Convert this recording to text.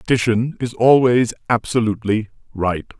competition is always absolutely right.